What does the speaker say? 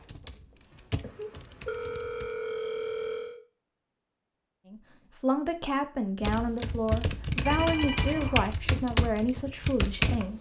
Flung the cap and gown on the floor, vowing his dear wife should not wear any such foolish things.